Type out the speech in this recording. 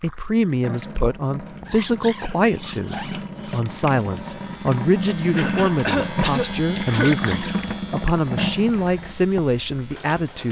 A premium is put on physical quietude, on silence, on rigid uniformity of posture and movement, upon a machine-like simulation of the attitude